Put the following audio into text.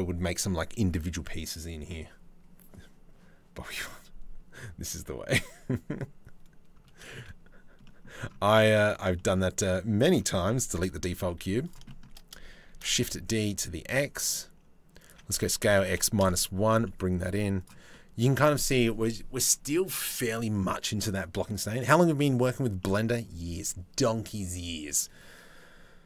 It would make some like individual pieces in here. But this is the way. I've done that many times. Delete the default cube. Shift D to the X. Let's go scale X -1. Bring that in. You can kind of see we're still fairly much into that blocking stain. How long have we been working with Blender? Years. Donkey's years.